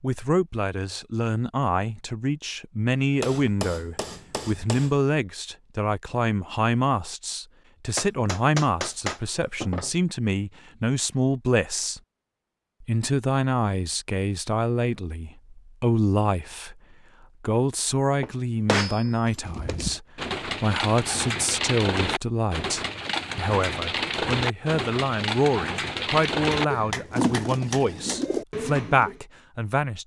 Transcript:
With rope ladders learn I to reach many a window, with nimble legs that I climb high masts. To sit on high masts of perception seemed to me no small bliss. Into thine eyes gazed I lately, O life, gold saw I gleam in thy night eyes. My heart stood still with delight. However, when they heard the lion roaring, cried all aloud as with one voice, fled back, and vanished